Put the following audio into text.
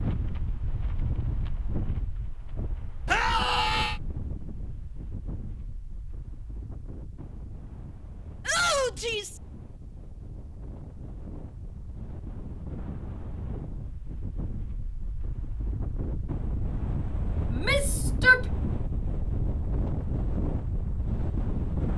Oh, jeez!